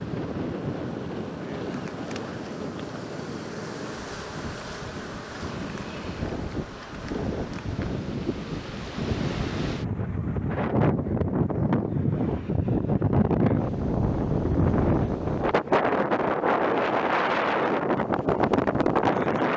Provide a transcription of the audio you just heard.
(no speech)